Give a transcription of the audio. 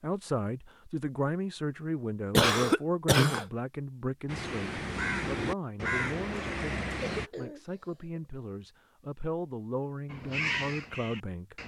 Outside, through the grimy surgery window, there were foregrounds of blackened brick and slate. A line of enormous pillars, like cyclopean pillars, upheld the lowering, gun-colored cloud bank.